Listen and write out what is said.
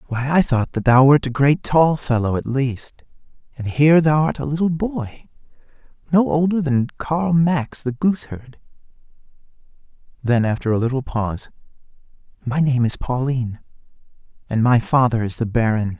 Why, I thought that thou wert a great tall fellow at least, and here thou art a little boy, no older than Karl Max the gooseherd." Then, after a little pause, "My name is Pauline, and my father is the Baron